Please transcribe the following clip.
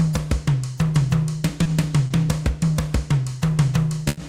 (no speech)